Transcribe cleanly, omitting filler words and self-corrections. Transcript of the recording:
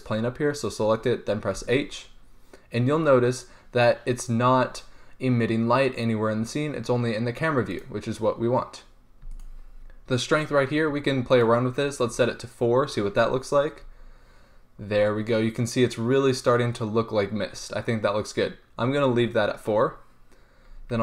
plane up here, so select it, then press H, and you'll notice that it's not emitting light anywhere in the scene, it's only in the camera view, which is what we want. The strength right here, we can play around with this. Let's set it to 4, see what that looks like. There we go, you can see it's really starting to look like mist. I think that looks good. I'm going to leave that at 4.